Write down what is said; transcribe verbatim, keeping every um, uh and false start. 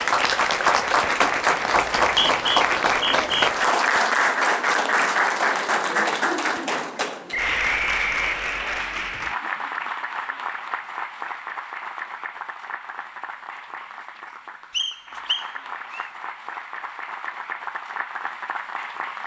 (no speech)